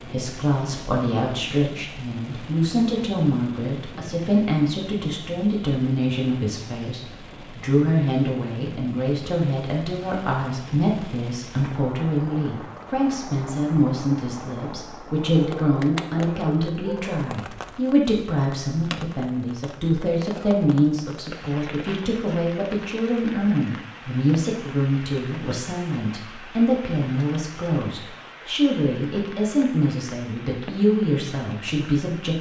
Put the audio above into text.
his clasp or the outstretched hand, loosened to tell Margaret, as if in answer to the stern determination of his face, drew her hand away, and raised her head until her eyes met his unfalteringly. Frank Spencer moistened his lips, which had grown unaccountably dry. "You would deprive some of the families of 2/3 of their means of support if you took away what the children earn." The music room, too, was silent, and the piano was closed. "Surely it isn't necessary that you yourself should be subject